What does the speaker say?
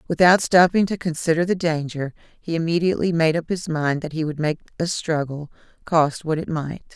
Without stopping to consider the danger, he immediately made up his mind that he would make a struggle, cost what it might.